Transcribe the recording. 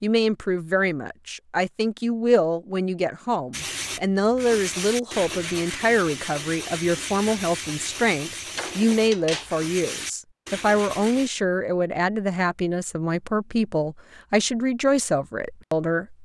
you may improve very much. I think you will when you get home. And though there is little hope of the entire recovery of your former health and strength, you may live for years. If I were only sure it would add to the happiness of my poor people, I should rejoice over it. Older,